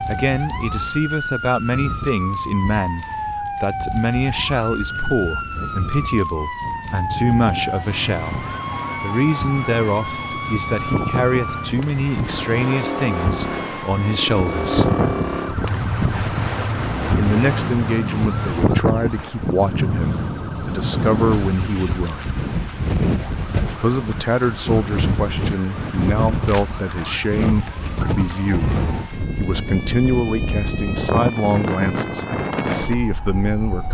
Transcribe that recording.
Again, he deceiveth about many things in man, that many a shell is poor and pitiable, and too much of a shell. The reason thereof is that he carrieth too many extraneous things on his shoulders. In the next engagement, they would try to keep watch of him and discover when he would run. Because of the tattered soldier's question, he now felt that his shame could be viewed. He was continually casting sidelong glances to see if the men were